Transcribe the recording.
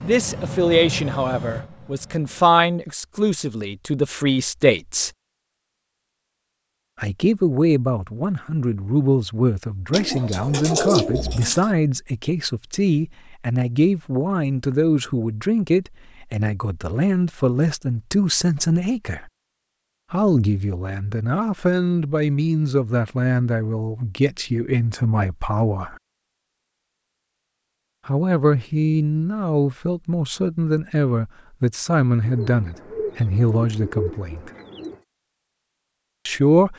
This affiliation, however, was confined exclusively to the Free States. I gave away about 100 rubles worth of dressing gowns and carpets, besides a case of tea, and I gave wine to those who would drink it, and I got the land for less than 2 cents an acre. I'll give you land enough, and by means of that land I will get you into my power. However, he now felt more certain than ever that Simon had done it, and he lodged a complaint. Sure,